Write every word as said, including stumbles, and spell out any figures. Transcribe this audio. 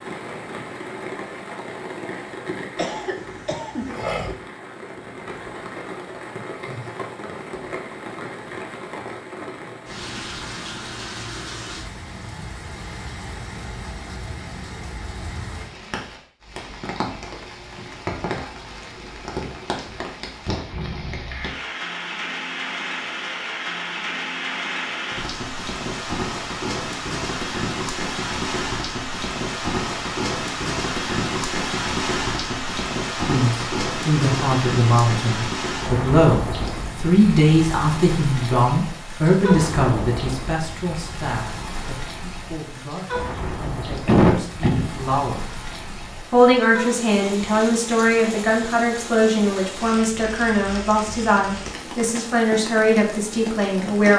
In the heart of the mountain. But lo, three days after he had gone, Urban discovered that his pastoral staff had called Drusilla and had burst into flower. Holding Archer's hand and telling the story of the gunpowder explosion in which poor Mister Curnow had lost his eye, Missus Flanders hurried up the steep lane, aware